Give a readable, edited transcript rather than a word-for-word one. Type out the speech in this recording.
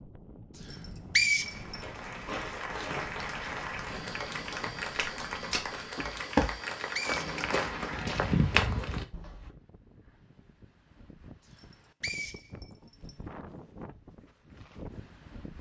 (no speech)